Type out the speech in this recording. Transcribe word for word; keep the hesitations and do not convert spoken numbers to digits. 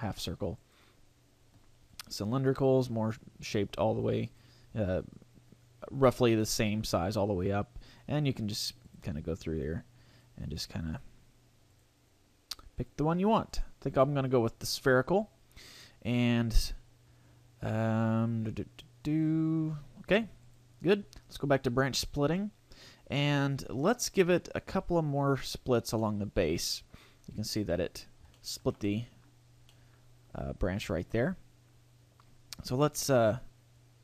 half circle. Cylindrical is more shaped all the way, uh, roughly the same size all the way up. And you can just kind of go through there and just kind of pick the one you want. I think I'm going to go with the spherical. And, um, do, do, do, okay, good. Let's go back to branch splitting. And let's give it a couple of more splits along the base. You can see that it split the uh, branch right there. So let's uh,